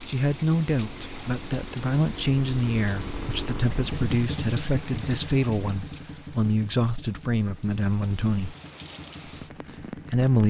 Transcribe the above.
She had no doubt but that the violent change in the air which the tempest produced had affected this fatal one on the exhausted frame of Madame Montoni; and Emily